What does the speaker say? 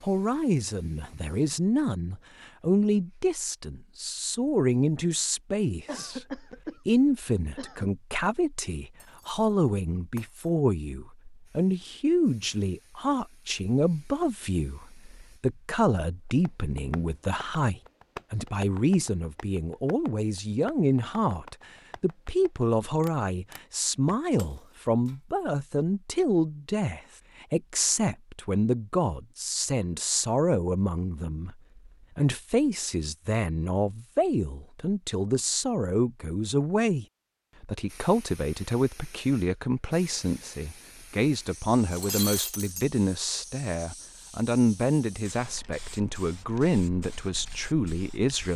Horizon there is none, only distance soaring into space. Infinite concavity hollowing before you, and hugely arching above you, the colour deepening with the height. And by reason of being always young in heart, the people of Horai smile from birth until death, except when the gods send sorrow among them, and faces then are veiled until the sorrow goes away. That he cultivated her with peculiar complacency, gazed upon her with a most libidinous stare, and unbended his aspect into a grin that was truly Israel.